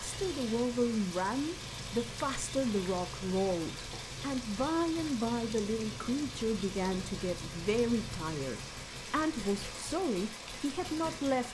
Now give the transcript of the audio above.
The faster the Wolverine ran, the faster the rock rolled, and by the little creature began to get very tired, and was sorry he had not left